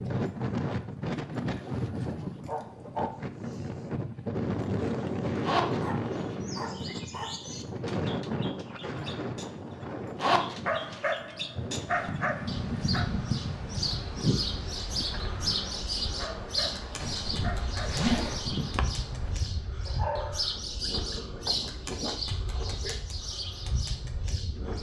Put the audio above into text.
(no speech)